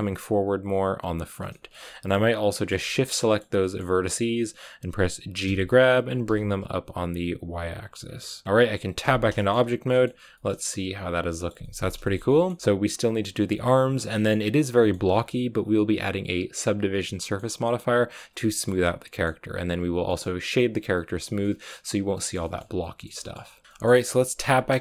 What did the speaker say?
coming forward more on the front. And I might also just shift select those vertices and press G to grab and bring them up on the y-axis. All right, I can tab back into object mode. Let's see how that is looking. So that's pretty cool. So we still need to do the arms, and then it is very blocky, but we will be adding a subdivision surface modifier to smooth out the character. And then we will also shade the character smooth so you won't see all that blocky stuff. All right, so let's tab back